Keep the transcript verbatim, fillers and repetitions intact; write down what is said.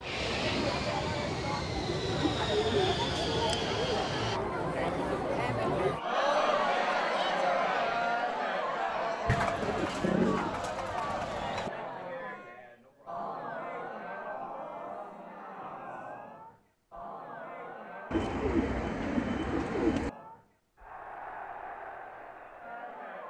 (no speech)